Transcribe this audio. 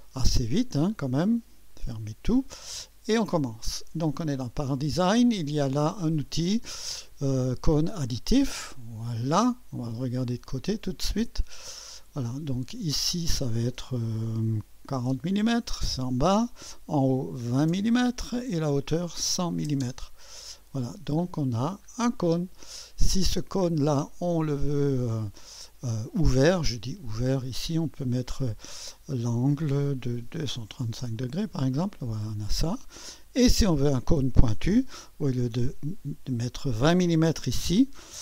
assez vite quand même. Fermez tout et on commence. Donc on est dans Parent Design, il y a là un outil cône additif. Voilà, on va le regarder de côté tout de suite. Voilà, donc ici ça va être 40 mm, c'est en bas, en haut 20 mm et la hauteur 100 mm. Voilà, donc on a un cône. Si ce cône là on le veut ouvert, je dis ouvert, ici on peut mettre l'angle de 235 degrés par exemple, voilà, on a ça. Et si on veut un cône pointu, au lieu de mettre 20 mm ici,